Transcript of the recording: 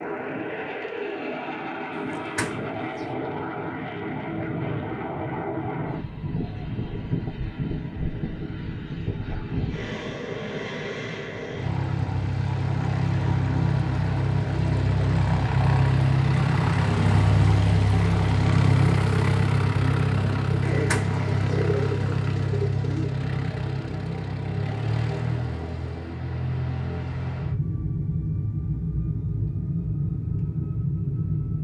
(no speech)